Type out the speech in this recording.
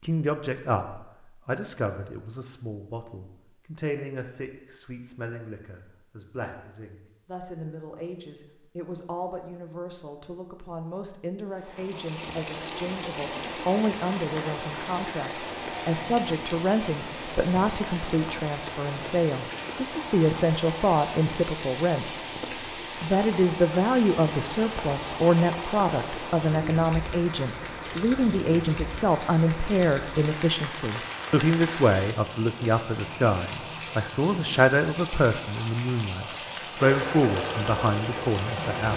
Picking the object up, I discovered it was a small bottle containing a thick, sweet-smelling liquor as black as ink. Thus in the Middle Ages, it was all but universal to look upon most indirect agents as exchangeable only under the renting contract, as subject to renting, but not to complete transfer and sale. This is the essential thought in typical rent, that it is the value of the surplus or net product of an economic agent, leaving the agent itself unimpaired in efficiency. Looking this way, after looking up at the sky, I saw the shadow of a person in the moonlight, throwing forward from behind the corner of the house.